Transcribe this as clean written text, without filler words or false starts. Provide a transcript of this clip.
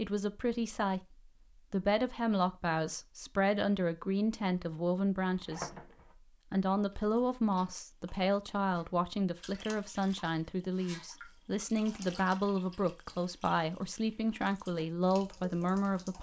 It was a pretty sight. The bed of hemlock boughs spread under a green tent of woven branches, and on the pillow of moss the pale child watching the flicker of sunshine through the leaves, listening to the babble of a brook close by, or sleeping tranquilly, lulled by the murmur of the